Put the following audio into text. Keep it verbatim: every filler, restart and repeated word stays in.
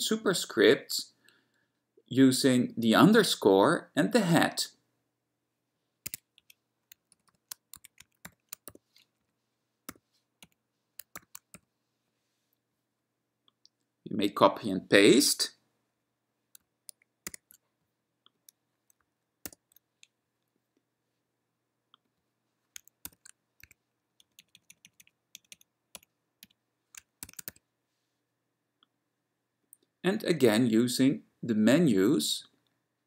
superscripts using the underscore and the hat. You may copy and paste. And again using the menus,